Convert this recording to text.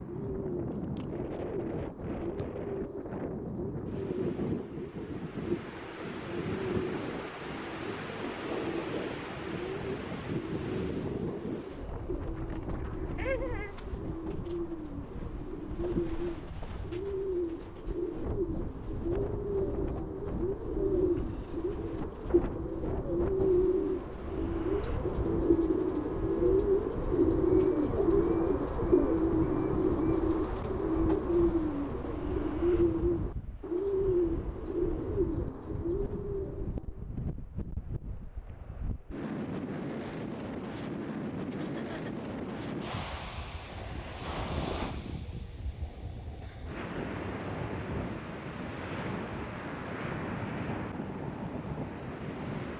(no speech)